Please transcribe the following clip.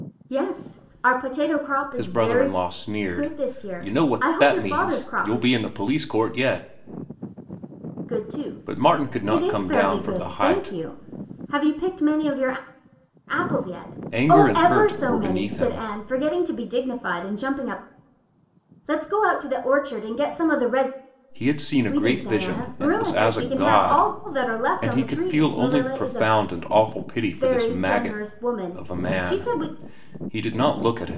Yes, our potato crop is His brother-in-law sneered. Good this year. You know what that means. You'll be in the police court yet. Good too. But Martin could not come down from the height. Thank you. Have you picked many of your apples yet? Anger and hurt were beneath him. Said Anne, forgetting to be dignified and jumping up. Let's go out to the orchard and get some of the red... He had seen a great vision, and it was as a god, and he could feel only profound and awful pity for this maggot of a man. He did not look at him.